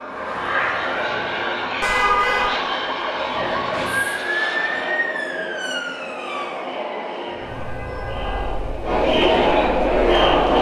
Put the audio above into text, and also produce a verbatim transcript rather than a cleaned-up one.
(no speech)